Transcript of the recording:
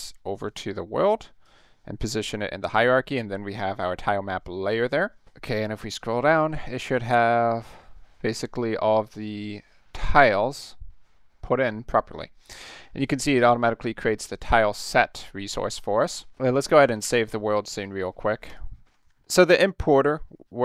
over to the world and position it in the hierarchy, and then we have our tile map layer there. Okay, and if we scroll down, it should have basically all of the tiles put in properly. And you can see it automatically creates the tile set resource for us. Well, let's go ahead and save the world scene real quick. So the importer